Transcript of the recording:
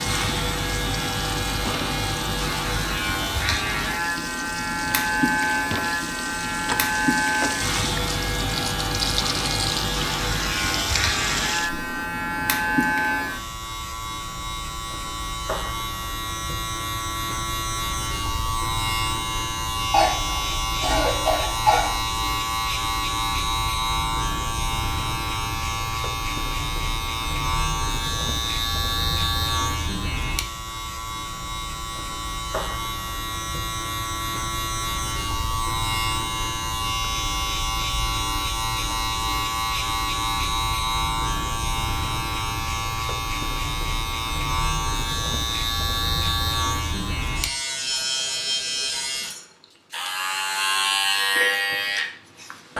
(no speech)